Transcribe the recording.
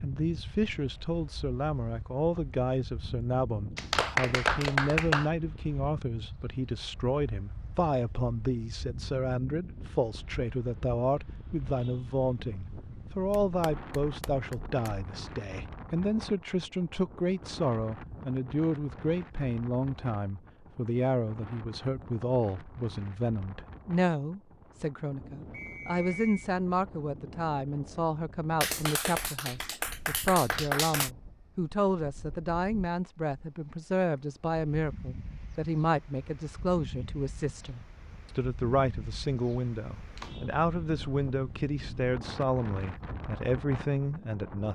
And these fishers told Sir Lamorak all the guise of Sir Nabon, how there came never knight of King Arthur's, but he destroyed him. Fie upon thee, said Sir Andred, false traitor that thou art, with thine vaunting. For all thy boast thou shalt die this day. And then Sir Tristram took great sorrow, and endured with great pain long time, for the arrow that he was hurt withal was envenomed. No, said Cronica. I was in San Marco at the time, and saw her come out from the chapter house, with Fra Girolamo, who told us that the dying man's breath had been preserved as by a miracle, that he might make a disclosure to his sister. Stood at the right of the single window, and out of this window Kitty stared solemnly at everything and at nothing.